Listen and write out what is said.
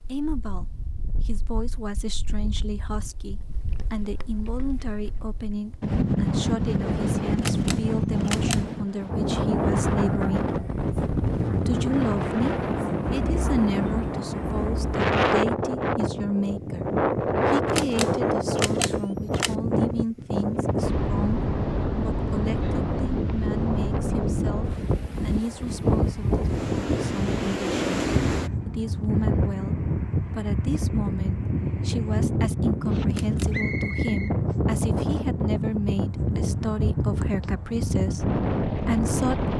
Amabel. His voice was strangely husky, and the involuntary opening and shutting of his hands revealed the motion under which he was laboring. Do you love me? It is an error to suppose that the deity is your maker. He created the source from which all living things sprung, but collectively man makes himself and is responsible for some conditions. It is woman well, but at this moment she was as incomprehensible to him as if he had never made a study of her caprices and sought